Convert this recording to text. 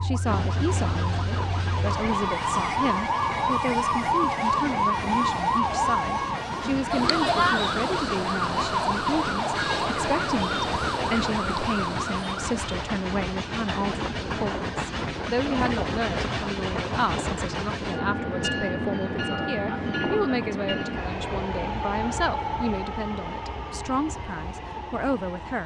She saw that he saw Elizabeth, that Elizabeth saw him, that there was complete internal recognition on each side. She was convinced that he was ready to acknowledge his acquaintance, expecting it, and she had the pain of seeing her sister turn away with unalterable coldness. Though he had not learned to come away with us and set enough again afterwards to pay a formal visit here, he will make his way over to Kellynch one day by himself, you may depend on it. Strong surprise, moreover, with her,